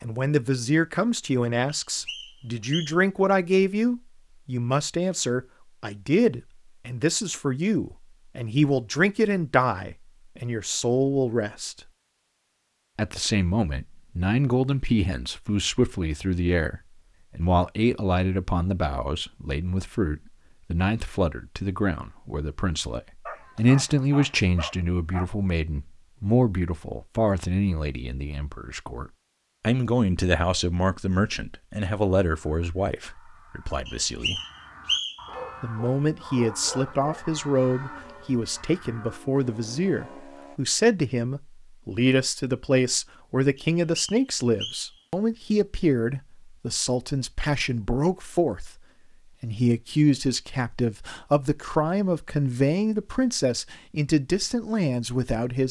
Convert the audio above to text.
And when the vizier comes to you and asks, "Did you drink what I gave you?" you must answer, "I did, and this is for you." And he will drink it and die, and your soul will rest. At the same moment, 9 golden peahens flew swiftly through the air, and while 8 alighted upon the boughs, laden with fruit, the 9th fluttered to the ground where the prince lay, and instantly was changed into a beautiful maiden, more beautiful far than any lady in the emperor's court. "I am going to the house of Mark the merchant, and have a letter for his wife," replied Vasily. The moment he had slipped off his robe, he was taken before the vizier, who said to him, "Lead us to the place where the king of the snakes lives." The moment he appeared, the sultan's passion broke forth, and he accused his captive of the crime of conveying the princess into distant lands without his